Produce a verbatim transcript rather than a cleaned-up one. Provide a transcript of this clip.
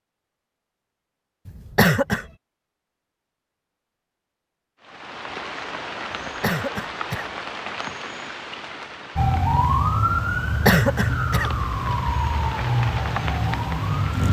(no speech)